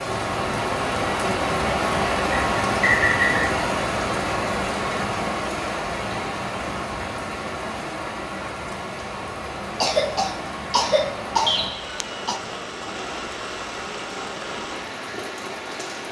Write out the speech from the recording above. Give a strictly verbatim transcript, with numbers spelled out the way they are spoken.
(no speech)